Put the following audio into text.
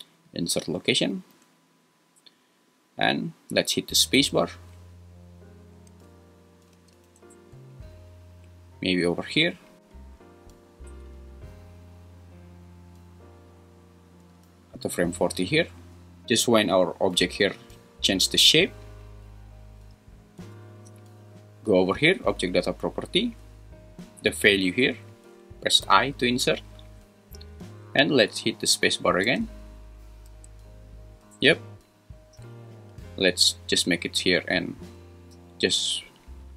insert location, and let's hit the spacebar. Maybe over here. At the frame 40 here. Just when our object here change the shape, go over here, object data property, the value here, press I to insert, and let's hit the spacebar again. Yep. Let's just make it here and just